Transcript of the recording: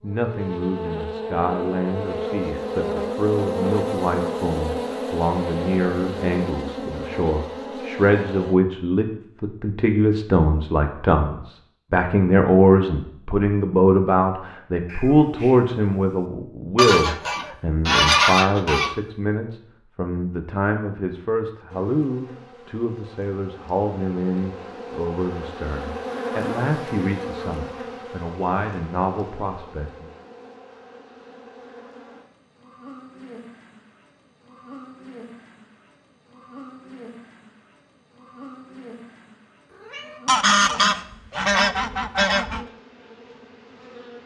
Nothing moved in the sky, land, or sea except the frill of milk-white foam along the nearer angles of the shore, shreds of which licked the contiguous stones like tongues. Backing their oars and putting the boat about, they pulled towards him with a will, and in 5 or 6 minutes from the time of his first halloo, 2 of the sailors hauled him in over the stern. At last he reached the summit, and a wide and novel prospect.